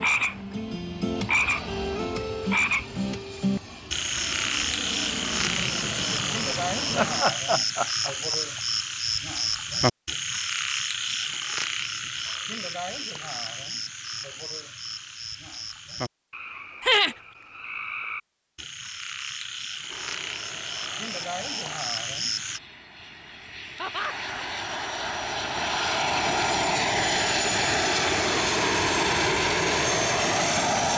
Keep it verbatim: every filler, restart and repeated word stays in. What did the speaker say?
(no speech)